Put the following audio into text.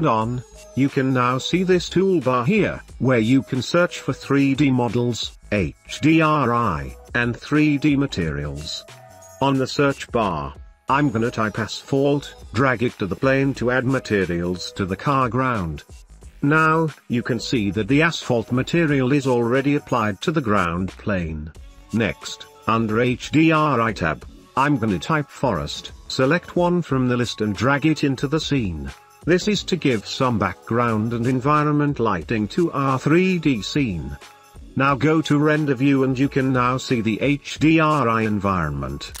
on, you can now see this toolbar here, where you can search for 3D models, HDRI, and 3D materials. On the search bar, I'm gonna type asphalt, drag it to the plane to add materials to the car ground. Now, you can see that the asphalt material is already applied to the ground plane. Next, under HDRI tab, I'm gonna type forest, select one from the list and drag it into the scene. This is to give some background and environment lighting to our 3D scene. Now go to render view and you can now see the HDRI environment.